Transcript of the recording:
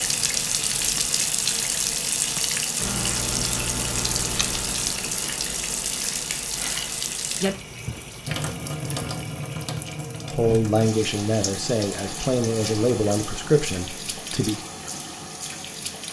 Yep. Whole languishing manner, saying as plainly as a label on the prescription, to be